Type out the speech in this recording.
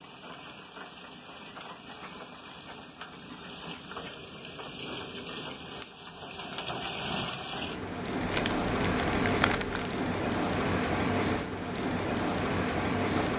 (no speech)